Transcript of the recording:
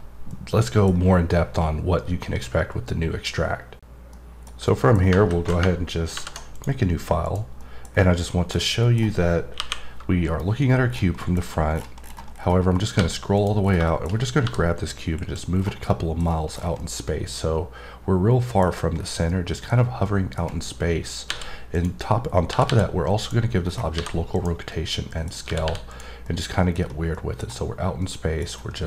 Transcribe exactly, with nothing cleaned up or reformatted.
let's go more in depth on what you can expect with the new extract. So from here, we'll go ahead and just make a new file. And I just want to show you that we are looking at our cube from the front. However, I'm just going to scroll all the way out, and we're just going to grab this cube and just move it a couple of miles out in space. So we're real far from the center, just kind of hovering out in space. And top, on top of that, we're also going to give this object local rotation and scale and just kind of get weird with it. So we're out in space, we're just